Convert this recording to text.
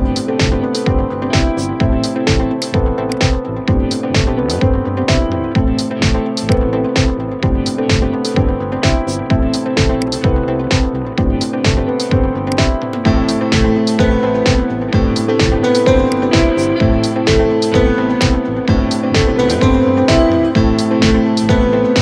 (no speech)